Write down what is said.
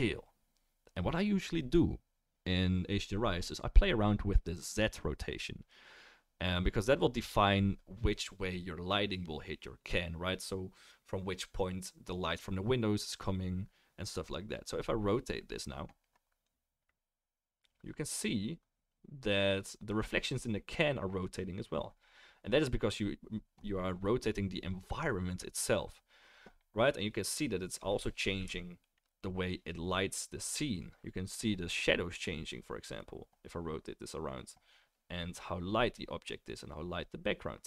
tail. And what I usually do in HDRISE is I play around with the Z rotation, because that will define which way your lighting will hit your can, right? So from which point the light from the windows is coming and stuff like that. So if I rotate this now, you can see that the reflections in the can are rotating as well. And that is because you are rotating the environment itself, right? And you can see that it's also changing the way it lights the scene. You can see the shadows changing, for example, if I rotate this around, and how light the object is and how light the background